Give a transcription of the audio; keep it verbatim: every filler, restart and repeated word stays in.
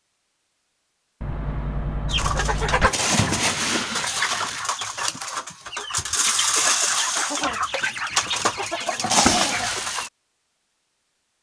(no speech)